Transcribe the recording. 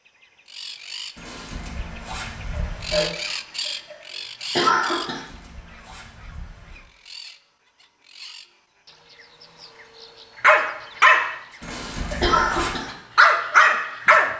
(no speech)